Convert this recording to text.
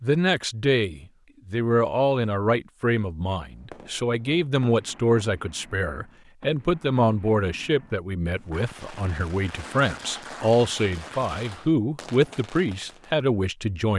The next day, they were all in a right frame of mind, so I gave them what stores I could spare and put them on board a ship that we met with on her way to France, all save 5 who, with the priest, had a wish to join